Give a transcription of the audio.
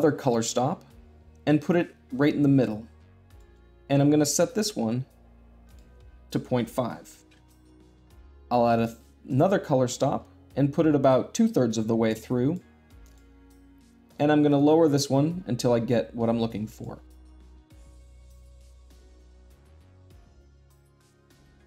another color stop and put it right in the middle. And I'm going to set this one to 0.5. I'll add another color stop and put it about 2/3 of the way through. And I'm going to lower this one until I get what I'm looking for.